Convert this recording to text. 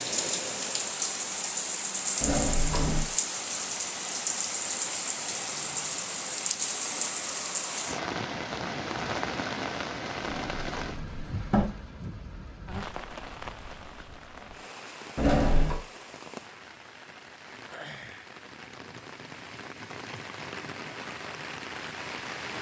(no speech)